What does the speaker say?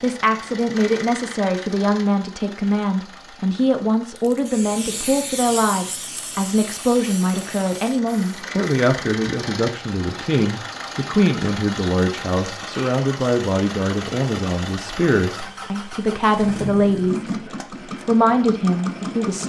This accident made it necessary for the young man to take command, and he at once ordered the men to pull for their lives, as an explosion might occur at any moment. Shortly after his introduction to the king, the queen entered the large house, surrounded by a bodyguard of Amazons with spears. To the cabin for the ladies, reminded him that he was